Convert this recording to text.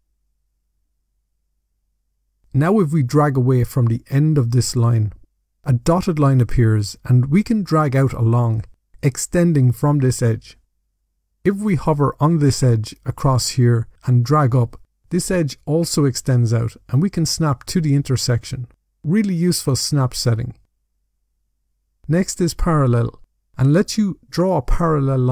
Now if we drag away from the end of this line, a dotted line appears and we can drag out along, extending from this edge. If we hover on this edge across here and drag up, this edge also extends out and we can snap to the intersection. Really useful snap setting. Next is parallel, and lets you draw a parallel line